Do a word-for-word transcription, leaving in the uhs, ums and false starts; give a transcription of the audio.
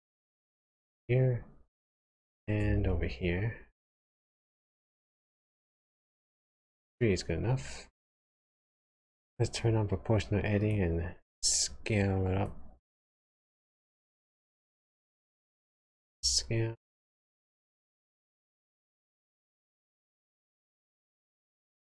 here and over here. Three is good enough. Let's turn on proportional editing and scale it up. Scale.